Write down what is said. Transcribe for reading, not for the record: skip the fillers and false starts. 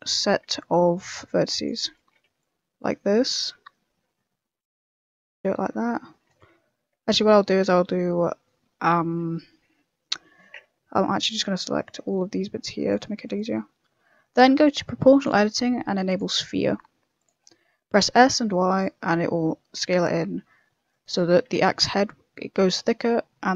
set of vertices like this. Do it like that. Actually, what I'll do is I'm actually just going to select all of these bits here to make it easier. Then go to proportional editing and enable sphere. Press S and Y and it will scale it in so that the axe head, it goes thicker and